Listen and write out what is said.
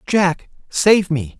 Jack, save me!